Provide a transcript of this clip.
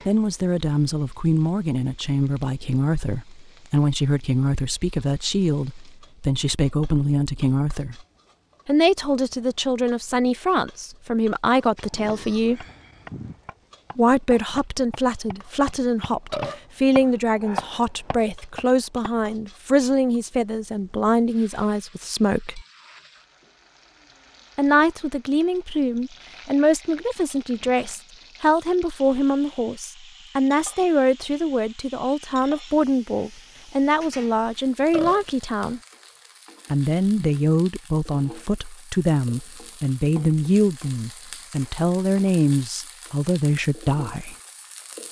Then was there a damsel of Queen Morgan in a chamber by King Arthur, and when she heard King Arthur speak of that shield, then she spake openly unto King Arthur. And they told it to the children of sunny France, from whom I got the tale for you. Whitebird hopped and fluttered and hopped, feeling the dragon's hot breath close behind, frizzling his feathers and blinding his eyes with smoke. A knight with a gleaming plume, and most magnificently dressed, held him before him on the horse, and thus they rode through the wood to the old town of Bordenborg, and that was a large and very lively town. And then they yode both on foot to them, and bade them yield them, and tell their names, although they should die.